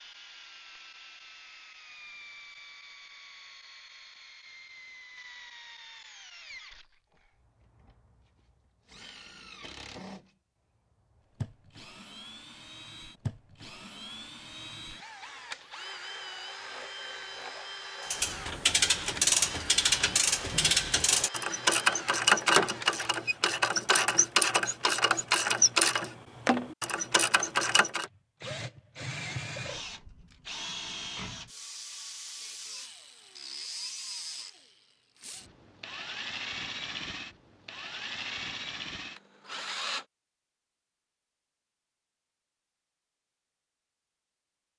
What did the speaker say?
(no speech)